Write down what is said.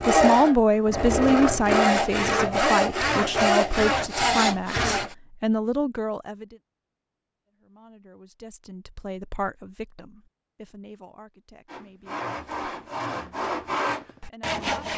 The small boy was busily reciting the phases of the fight, which now approached its climax, and the little girl evidently knew that her monitor was destined to play the part of victim, if a naval architect may be. And